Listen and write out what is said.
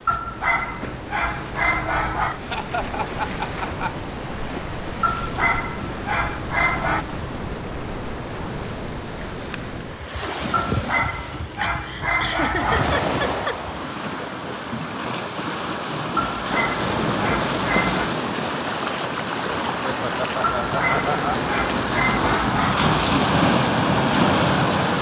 (no speech)